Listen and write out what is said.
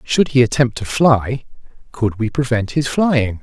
Should he attempt to fly, could we prevent his flying?